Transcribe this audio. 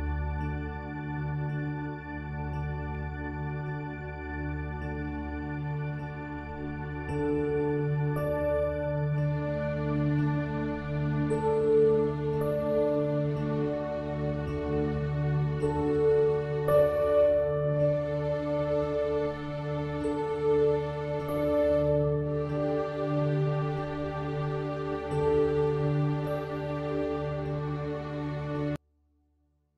(no speech)